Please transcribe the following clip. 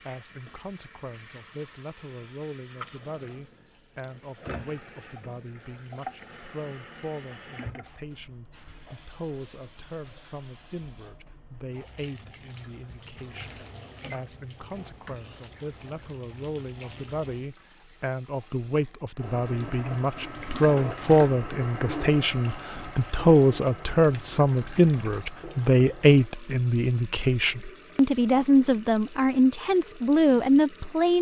as in consequence of this lateral rolling of the body and of the weight of the body being much thrown forward in gestation, the toes are turned somewhat inward. They aid in the indication. As in consequence of this lateral rolling of the body and of the weight of the body being much thrown forward in gestation, the toes are turned somewhat inward. They aid in the indication. To be dozens of them are intense blue, and the plain